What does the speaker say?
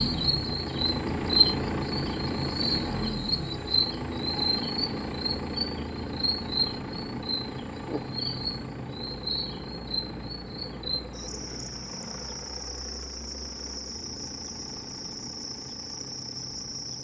(no speech)